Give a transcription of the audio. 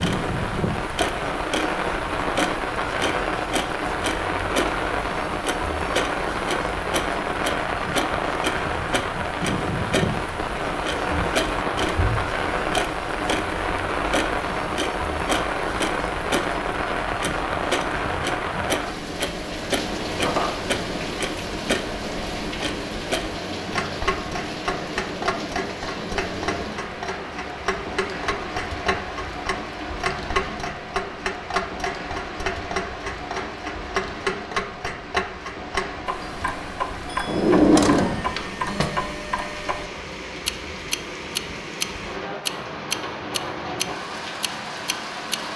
(no speech)